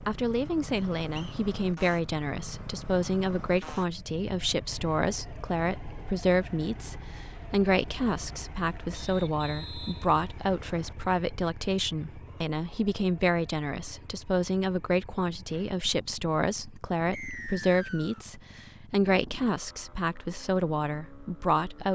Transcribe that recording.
After leaving St. Helena, he became very generous, disposing of a great quantity of ship's stores, claret, preserved meats, and great casks packed with soda water, brought out for his private delectation. He became very generous, disposing of a great quantity of ship's stores, claret, preserved meats, and great casks packed with soda water, brought out